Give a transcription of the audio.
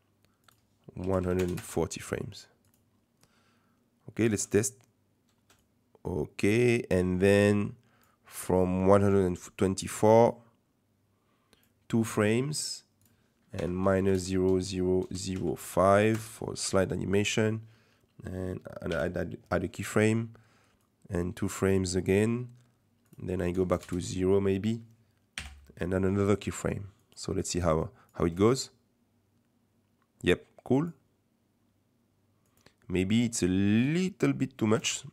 140 frames. Okay, let's test. Okay, and then from 124, 2 frames, and -0005 for slide animation, and add a keyframe, and 2 frames again. And then I go back to 0 maybe, and then another keyframe. So let's see how it goes. Yep, cool. Maybe it's a little bit too much,